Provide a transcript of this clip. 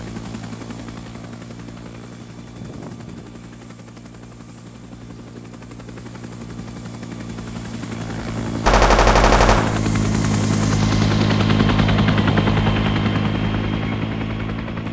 (no speech)